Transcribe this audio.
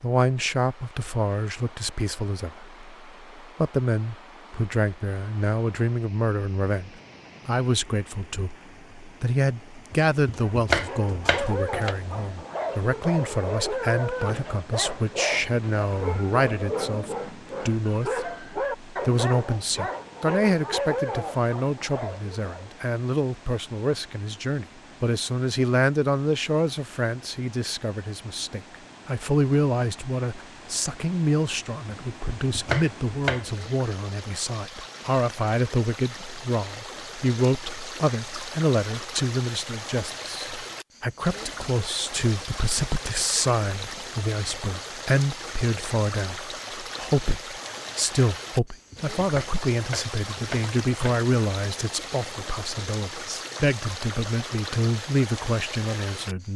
The wine shop of Defarge looked as peaceful as ever. But the men who drank there now were dreaming of murder and revenge. I was grateful, too, that he had gathered the wealth of gold we were carrying home, directly in front of us and by the compass, which had now righted itself due north. There was an open sea. Darnay had expected to find no trouble in his errand, and little personal risk in his journey. But as soon as he landed on the shores of France, he discovered his mistake. I fully realized what a sucking maelstrom it would produce amid the worlds of water on every side. Horrified at the wicked wrong, he wrote of it in a letter to the Minister of Justice. I crept close to the precipitous side of the iceberg and peered far down, hoping, still hoping. My father quickly anticipated the danger before I realized its awful possibilities, begged him to permit me to leave the question unanswered,